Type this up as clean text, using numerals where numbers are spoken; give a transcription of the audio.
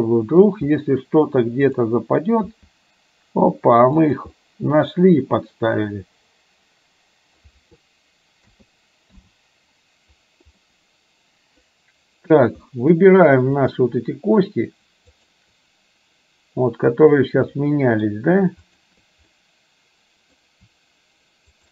Вдруг, если что-то где-то западет, опа, а мы их нашли и подставили. Так, выбираем наши вот эти кости, вот, которые сейчас менялись, да?